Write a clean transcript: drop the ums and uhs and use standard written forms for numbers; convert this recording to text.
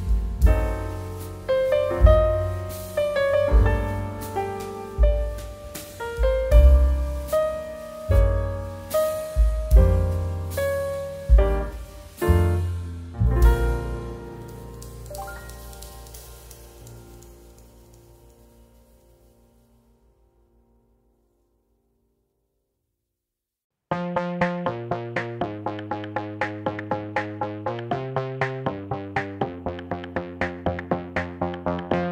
(no speech)